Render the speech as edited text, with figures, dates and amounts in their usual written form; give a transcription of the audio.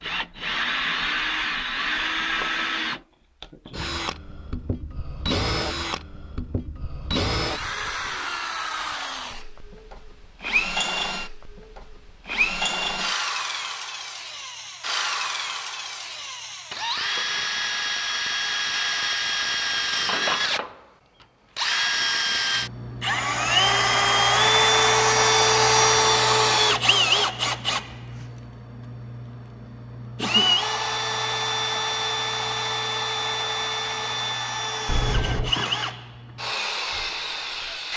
(no speech)